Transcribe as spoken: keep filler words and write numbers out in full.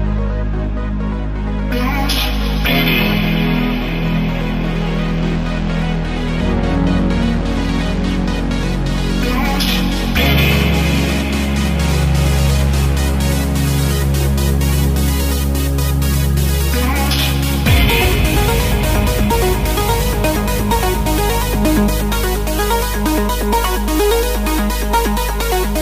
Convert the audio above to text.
(no speech)